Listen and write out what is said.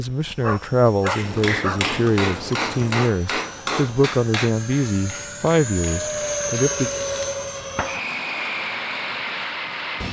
His missionary travels embraces a period of 16 years, his book under Zambezi 5 years, and if the